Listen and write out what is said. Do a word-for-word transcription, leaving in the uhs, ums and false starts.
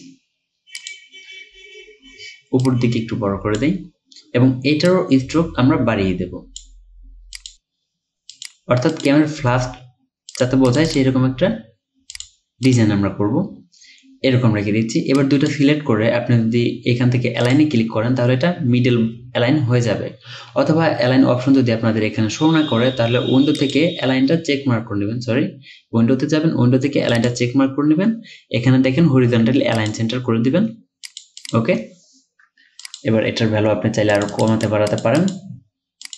উপর দিকে একটু বড় করে দেই এবং এটারও স্ট্রোক আমরা বাড়িয়ে দেব, অর্থাৎ ক্যামেরা ফ্ল্যাশ যাতে বোঝায় সেরকম একটা ডিজাইন আমরা করব। এরকম রেখে দিচ্ছি। এবার দুটো সিলেক্ট করে আপনি যদি এখান থেকে অ্যালাইনে ক্লিক করেন তাহলে এটা মিডল অ্যালাইন হয়ে যাবে, অথবা অ্যালাইন অপশন যদি আপনাদের এখানে শো না করে তাহলে উইন্ডো থেকে অ্যালাইনটা চেক মার্ক করে নেবেন। সরি, উইন্ডোতে যাবেন, উইন্ডো থেকে অ্যালাইনটা চেক মার্ক করে নেবেন, এখানে দেখেন হরিজন্টালি অ্যালাইন সেন্টার করে দিবেন। ওকে, এবার এটার ভ্যালু আপনি চাইলে আরো কমাতে বাড়াতে পারেন।